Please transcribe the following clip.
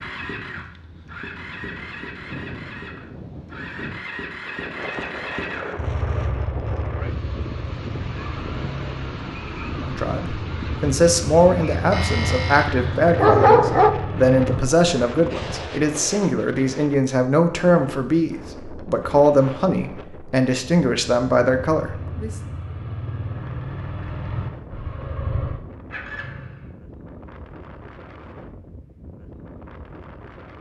Consists more in the absence of active bad qualities than in the possession of good ones. It is singular these Indians have no term for bees, but call them honey, and distinguish them by their color.